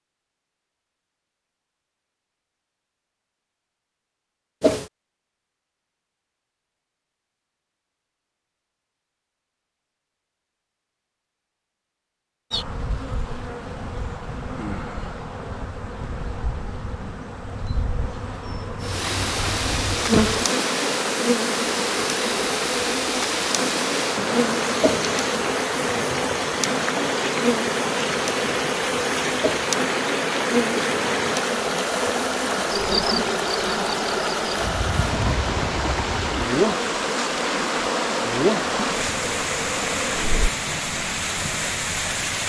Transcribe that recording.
(no speech)